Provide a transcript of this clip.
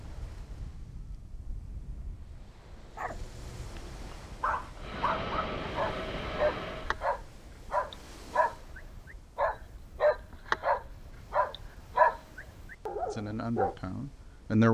It's in an undertone, and there